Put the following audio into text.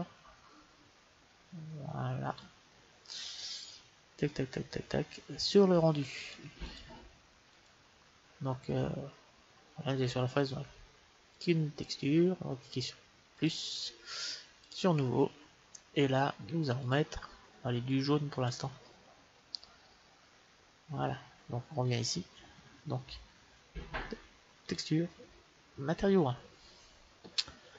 Voilà. Tac, tac, tac, tac, tac. Sur le rendu. Donc, on est sur la fraise, on clique une texture, on va cliquer sur plus, sur nouveau. Et là, nous allons mettre du jaune pour l'instant. Voilà. Donc, on revient ici. Donc, texture, matériau 1.